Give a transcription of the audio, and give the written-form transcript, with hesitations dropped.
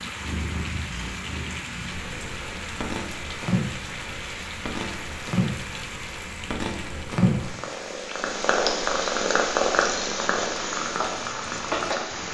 (no speech)